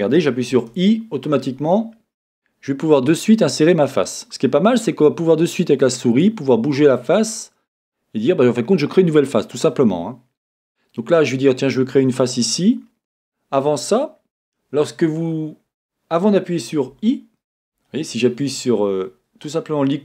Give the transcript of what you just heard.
Regardez, j'appuie sur I, automatiquement, je vais pouvoir de suite insérer ma face. Ce qui est pas mal, c'est qu'on va pouvoir de suite, avec la souris, pouvoir bouger la face et dire, en fin de compte, je crée une nouvelle face, tout simplement. Hein. Donc là, je vais dire, tiens, je veux créer une face ici. Avant ça, avant d'appuyer sur I, vous voyez, si j'appuie sur tout simplement l'icône,